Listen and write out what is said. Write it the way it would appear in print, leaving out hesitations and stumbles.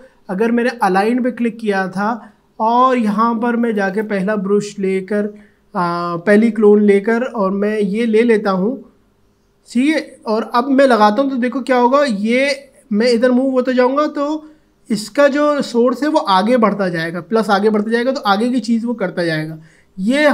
अगर मैंने अलाइन पे क्लिक किया था और यहाँ पर मैं जाके पहला ब्रश लेकर पहली क्लोन लेकर और मैं ये ले लेता हूँ, ठीक है, और अब मैं लगाता हूँ तो देखो क्या होगा, ये मैं इधर मूव होता जाऊँगा तो इसका जो सोर्स है वो आगे बढ़ता जाएगा, प्लस आगे बढ़ता जाएगा तो आगे की चीज़ वो करता जाएगा। ये